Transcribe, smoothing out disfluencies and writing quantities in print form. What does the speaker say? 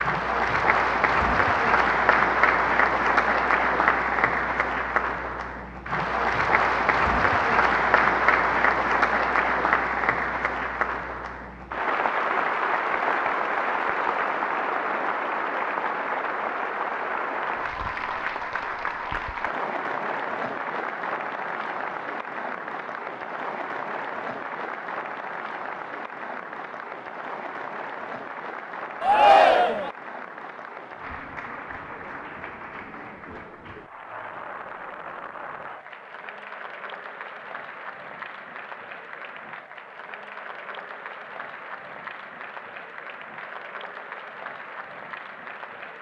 (no speech)